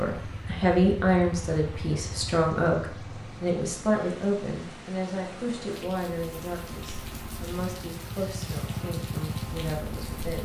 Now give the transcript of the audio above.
A heavy iron-studded piece of strong oak, and it was slightly open, and as I pushed it wider in the darkness, a musty close smell came from whatever was within.